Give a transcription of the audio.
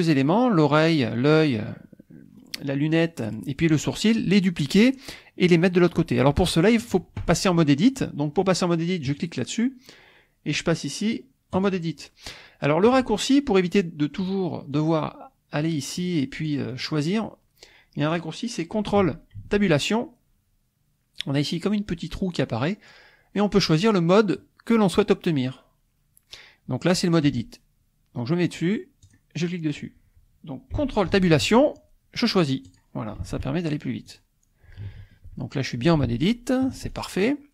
éléments, l'oreille, l'œil, la lunette et puis le sourcil, les dupliquer et les mettre de l'autre côté. Alors pour cela, il faut passer en mode edit. Donc pour passer en mode edit, je clique là-dessus et je passe ici en mode edit. Alors le raccourci, pour éviter de toujours devoir aller ici et puis choisir, il y a un raccourci, c'est CTRL tabulation. On a ici comme une petite roue qui apparaît et on peut choisir le mode que l'on souhaite obtenir. Donc là, c'est le mode edit. Donc je mets dessus, je clique dessus. Donc CTRL tabulation, je choisis. Voilà, ça permet d'aller plus vite. Donc là, je suis bien en mode edit, c'est parfait.